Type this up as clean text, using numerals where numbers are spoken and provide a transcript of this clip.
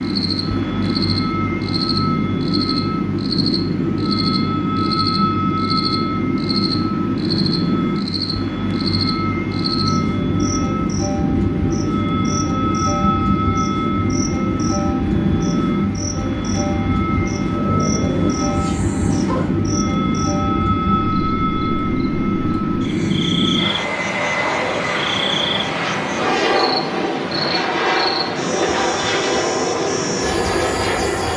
(no speech)